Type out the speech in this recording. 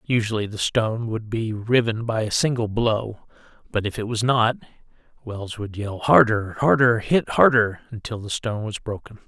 Usually the stone would be riven by a single blow, but if it was not, Wells would yell, "Harder, harder, hit harder," until the stone was broken.